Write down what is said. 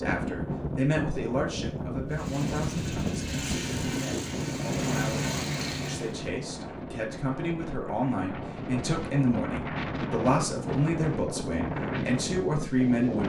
After, they met with a large ship of about 1,000 tons consisting of men, all an hour long, which they chased, kept company with her all night, and took in the morning, with the loss of only their boatswain and 2 or 3 men wounded.